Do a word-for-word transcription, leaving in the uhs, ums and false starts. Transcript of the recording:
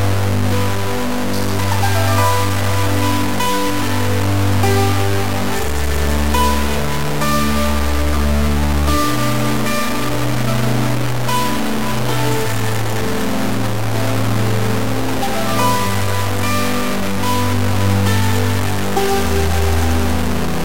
(no speech)